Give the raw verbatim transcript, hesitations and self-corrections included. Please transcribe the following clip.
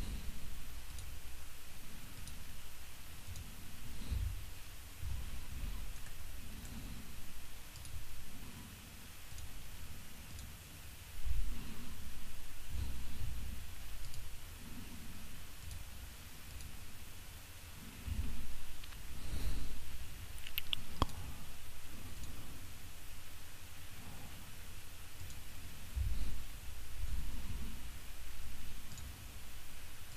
(no speech)